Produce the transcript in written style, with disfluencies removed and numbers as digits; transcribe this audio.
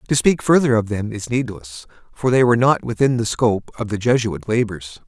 To speak further of them is needless, for they were not within the scope of the Jesuit labors.